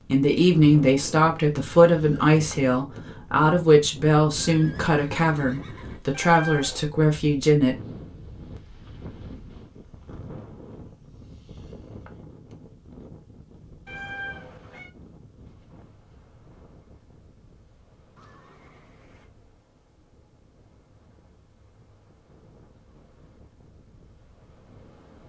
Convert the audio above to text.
In the evening they stopped at the foot of an ice hill, out of which Bell soon cut a cavern. The travelers took refuge in it.